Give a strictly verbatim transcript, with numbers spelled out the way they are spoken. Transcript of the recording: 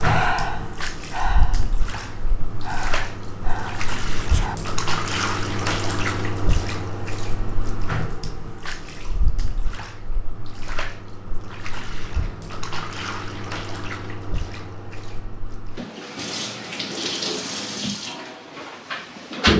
(no speech)